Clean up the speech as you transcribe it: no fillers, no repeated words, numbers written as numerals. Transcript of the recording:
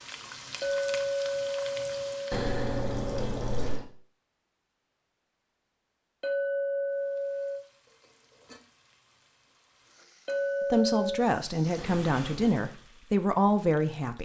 Themselves dressed and had come down to dinner, they were all very happy.